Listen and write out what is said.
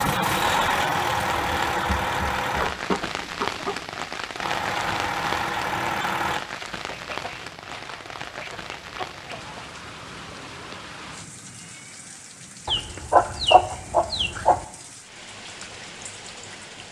(no speech)